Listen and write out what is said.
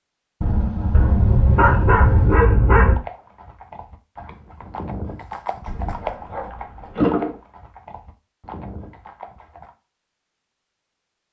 (no speech)